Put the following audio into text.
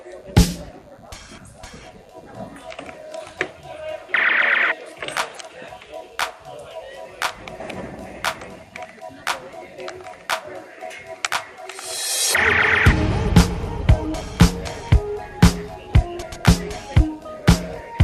(no speech)